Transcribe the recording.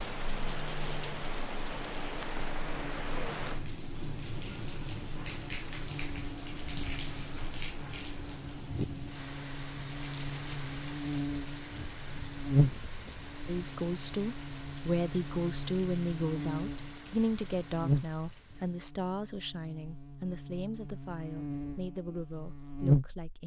Goes to, where he goes to when he goes out, beginning to get dark now, and the stars were shining, and the flames of the fire made the river look like